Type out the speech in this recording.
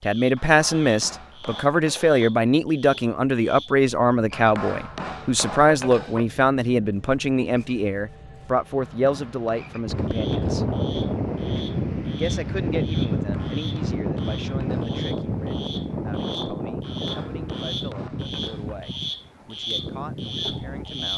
Cat made a pass and missed, but covered his failure by neatly ducking under the upraised arm of the cowboy, whose surprised look when he found that he had been punching the empty air brought forth yells of delight from his companions. Guess I couldn't get even with them any easier than by showing them the trick he ran out of his pony, accompanied by Philip, rode away, which he had caught and was preparing to mount.